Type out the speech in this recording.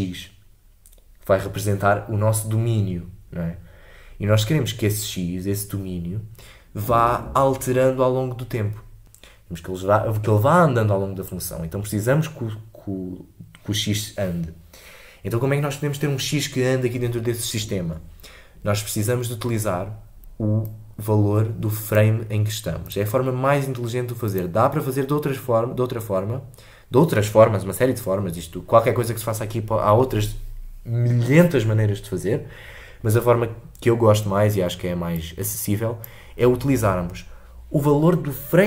X, que vai representar o nosso domínio, não é? E nós queremos que esse X, esse domínio, vá alterando ao longo do tempo. Queremos que ele vá andando ao longo da função. Então precisamos que o X ande. Então como é que nós podemos ter um X que ande aqui dentro desse sistema? Nós precisamos de utilizar o valor do frame em que estamos. É a forma mais inteligente de o fazer. Dá para fazer de outras formas, uma série de formas. Isto, qualquer coisa que se faça aqui, há outras milhentas maneiras de fazer, mas a forma que eu gosto mais e acho que é a mais acessível é utilizarmos o valor do frame